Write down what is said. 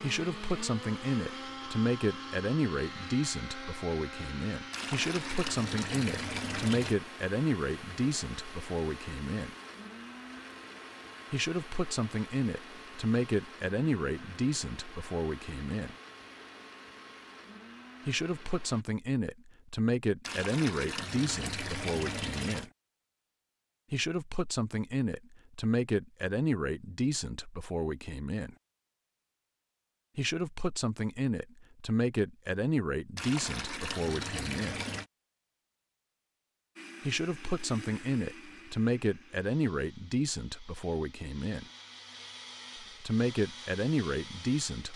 He should have put something in it to make it, at any rate, decent before we came in. He should have put something in it to make it, at any rate, decent before we came in. He should have put something in it to make it, at any rate, decent before we came in. He should have put something in it to make it, at any rate, decent before we came in. He should have put something in it to make it, at any rate, decent before we came in. He should have put something in it to make it, at any rate, decent before we came in. He should have put something in it to make it, at any rate, decent before we came in. To make it, at any rate, decent